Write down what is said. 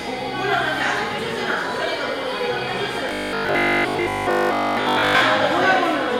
(no speech)